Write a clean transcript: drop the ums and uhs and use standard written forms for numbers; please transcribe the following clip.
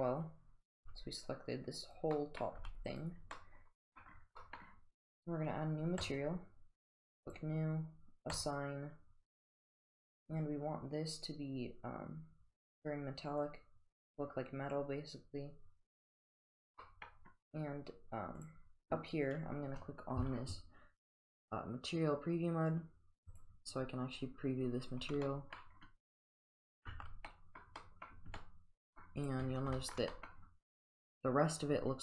well. So we selected this whole top thing. We're going to add a new material, click new, assign, and we want this to be very metallic, look like metal basically. And up here, I'm going to click on this material preview mode so I can actually preview this material. And you'll notice that the rest of it looks